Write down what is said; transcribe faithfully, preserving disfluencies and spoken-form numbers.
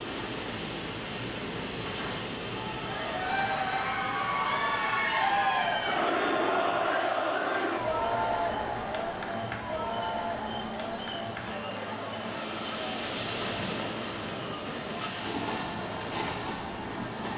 (no speech)